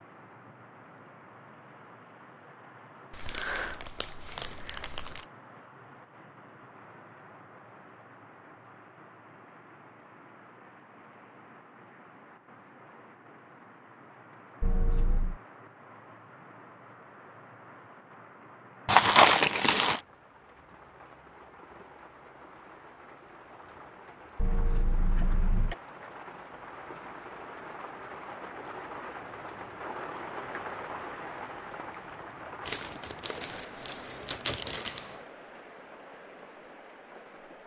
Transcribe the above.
(no speech)